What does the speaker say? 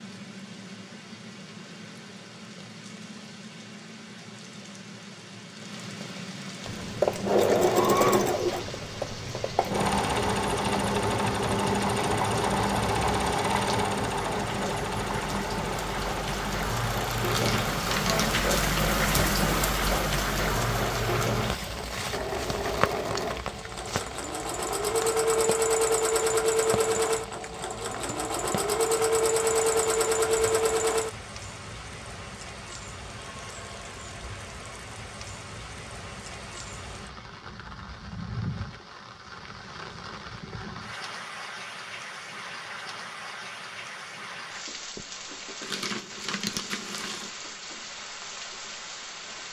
(no speech)